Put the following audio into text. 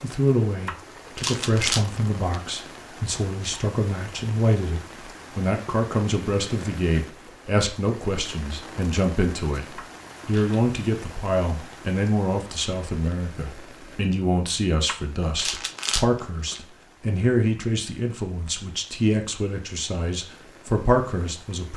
He threw it away, took a fresh one from the box, and slowly struck a match and lighted it. When that car comes abreast of the gate, ask no questions and jump into it. We are going to get the pile, and then we're off to South America, and you won't see us for dust. Parkhurst, and here he traced the influence which TX would exercise, for Parkhurst was a